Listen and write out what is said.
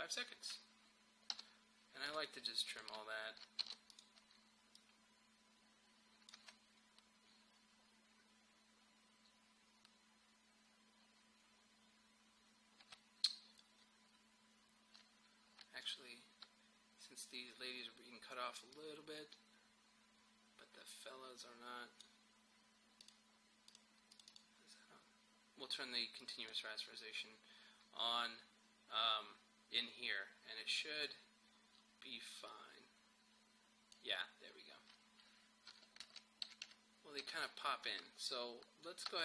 5 seconds. And I like to just trim all that. Actually, since these ladies are being cut off a little bit, but the fellas are not, we'll turn the continuous rasterization on in here, and it should be fine. Yeah, there we go. Well, they kind of pop in, so let's go ahead